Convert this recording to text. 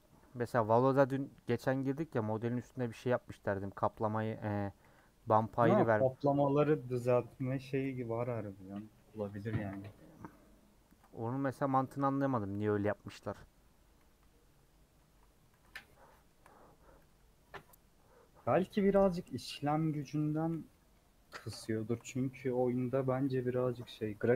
Mesela Valo'da dün geçen girdik ya, modelin üstünde bir şey yapmışlar dedim. Kaplamayı Vampire ver. Kaplamaları düzeltme şeyi gibi var harbiden. Olabilir yani. Onun mesela mantığını anlayamadım. Niye öyle yapmışlar? Belki birazcık işlem gücünden kısıyordur. Çünkü oyunda bence birazcık